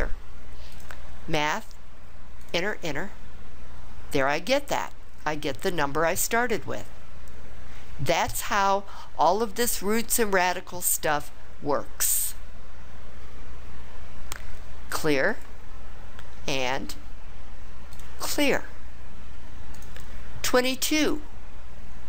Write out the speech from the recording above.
Math, enter. There I get that. I get the number I started with. That's how all of this roots and radicals stuff works. Clear and clear. 22.